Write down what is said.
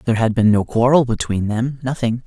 There had been no quarrel between them, nothing.